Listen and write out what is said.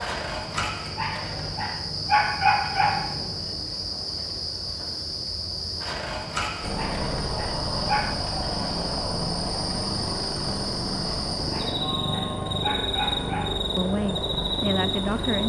Away. They let the doctor in.